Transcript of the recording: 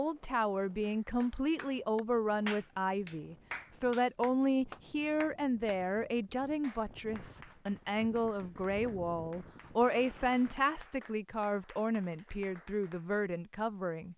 old tower being completely overrun with ivy, so that only here and there a jutting buttress, an angle of grey wall, or a fantastically carved ornament peered through the verdant covering.